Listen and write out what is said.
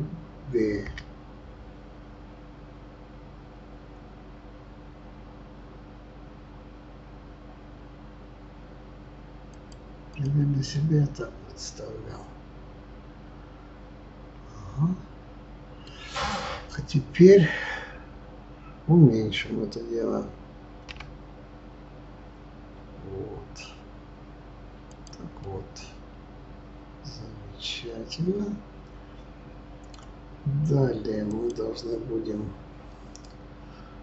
de Примерно себе так представлял. Ага. А теперь уменьшим это дело. Вот. Так вот. Замечательно. Далее мы должны будем